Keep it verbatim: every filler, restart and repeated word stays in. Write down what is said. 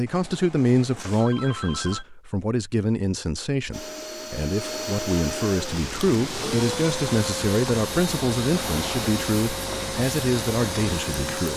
They constitute the means of drawing inferences from what is given in sensation. And if what we infer is to be true, it is just as necessary that our principles of inference should be true as it is that our data should be true.